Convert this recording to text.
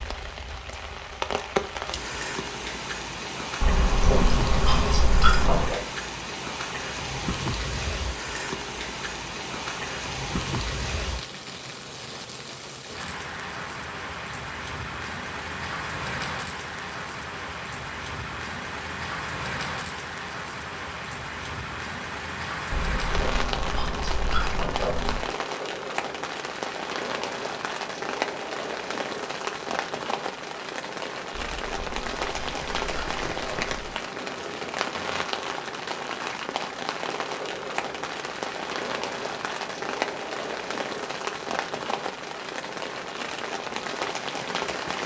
(no speech)